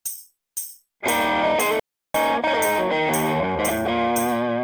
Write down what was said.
(no speech)